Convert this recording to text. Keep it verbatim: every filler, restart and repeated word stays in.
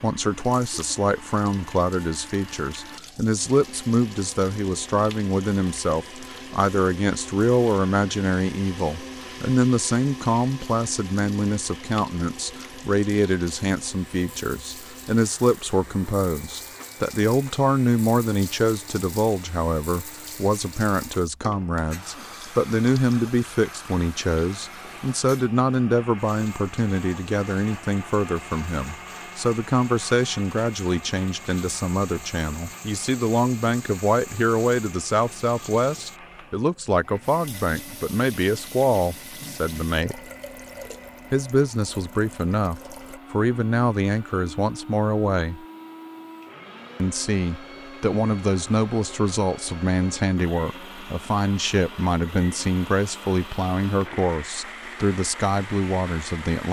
Once or twice a slight frown clouded his features, and his lips moved as though he was striving within himself, either against real or imaginary evil. And then the same calm, placid manliness of countenance radiated his handsome features, and his lips were composed. That the old tar knew more than he chose to divulge, however, was apparent to his comrades, but they knew him to be fixed when he chose, and so did not endeavor by importunity to gather anything further from him. So the conversation gradually changed into some other channel. "You see the long bank of white hereaway to the south-southwest? It looks like a fog bank, but maybe a squall," said the mate. His business was brief enough, for even now the anchor is once more away. And see that one of those noblest results of man's handiwork, a fine ship, might have been seen gracefully plowing her course through the sky-blue waters of the Atlantic.